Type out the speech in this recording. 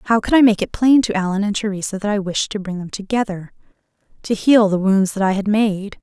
How could I make it plain to Alan and Teresa that I wished to bring them together, to heal the wounds that I had made?